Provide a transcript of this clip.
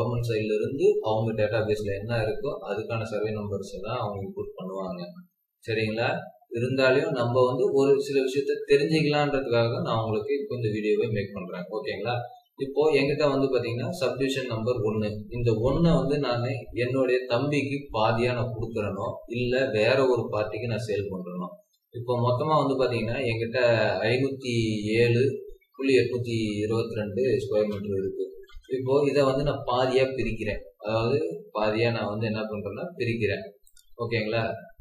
Government சைட்ல இருந்து அவங்க டேட்டா பேஸ்ல என்ன இருக்கோ அதுக்கான சர்வே நம்பர்ஸ் எல்லாம் அவங்க இன்புட் பண்ணுவாங்க. சரிங்களா? இருந்தாலும் நம்ம வந்து ஒரு சில விஷயத்த தெரிஞ்சுக்கலான்றதுக்காக நான் உங்களுக்கு இப்போ இந்த வீடியோவை மேக் பண்றேன். ஓகேங்களா? இப்போ என்கிட்ட வந்து பாத்தீங்கன்னா சப்டிவிஷன் நம்பர் 1. இந்த 1 வந்து நான் என்னுடைய தம்பிக்கு பாதியா நான் கொடுக்குறேனோ இல்ல வேற ஒரு பார்ட்டிக்கு நான் சேல் பண்றேனோ. இப்போ மொத்தமா வந்து பாத்தீங்கன்னா என்கிட்ட 507.822 ஸ்கொயர் மீட்டர் இருக்கு. இப்போ இதை வந்து நான் பாதியா பிரிக்கிறேன். அதாவது பாதியா நான் வந்து என்ன பண்றேன்னா பிரிக்கிறேன். ஓகேங்களா?